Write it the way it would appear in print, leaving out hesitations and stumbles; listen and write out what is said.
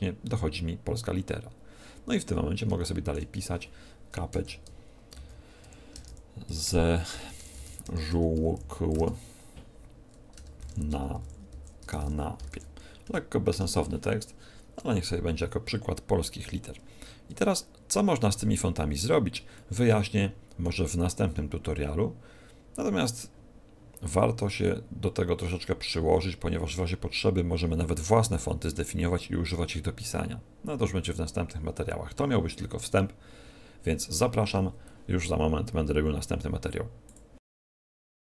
Nie, dochodzi mi polska litera. No i w tym momencie mogę sobie dalej pisać kapeć ze żółkł na kanapie. Lekko bezsensowny tekst, ale niech sobie będzie jako przykład polskich liter. I teraz, co można z tymi fontami zrobić? Wyjaśnię może w następnym tutorialu. Natomiast warto się do tego troszeczkę przyłożyć, ponieważ w razie potrzeby możemy nawet własne fonty zdefiniować i używać ich do pisania. No to już będzie w następnych materiałach. To miał być tylko wstęp, więc zapraszam. Już za moment będę robił następny materiał.